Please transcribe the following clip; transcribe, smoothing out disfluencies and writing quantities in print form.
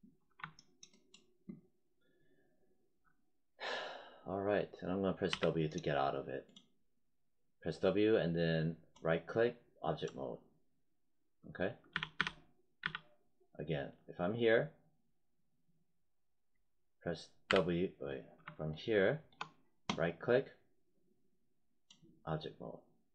Alright, and I'm going to press W to get out of it. Press W and then right click, object mode. Okay? Again, if I'm here, press W, from here, right click, object mode.